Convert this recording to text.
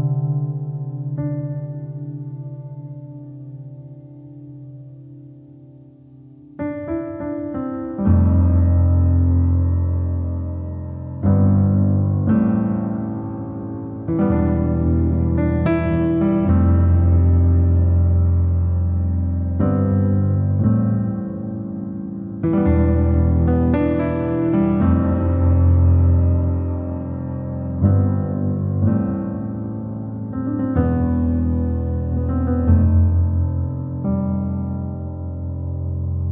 (no speech)